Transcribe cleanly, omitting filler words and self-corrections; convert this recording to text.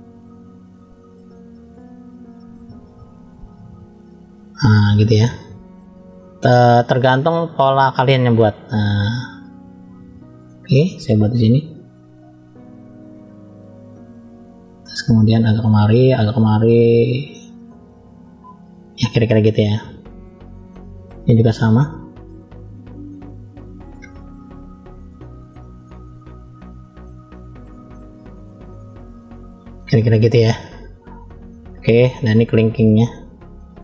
Nah, gitu ya. Tergantung pola kalian yang buat. Nah, oke, saya buat di sini. Terus kemudian agak kemari, ya kira-kira gitu ya. Ini juga sama. Kira-kira gitu ya. Oke, dan ini kelingkingnya.